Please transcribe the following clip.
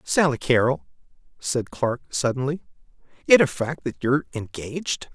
"Sally Carrol," said Clark suddenly, "it a fact that you're engaged?"